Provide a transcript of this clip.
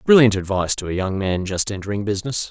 Brilliant advice to a young man just entering business.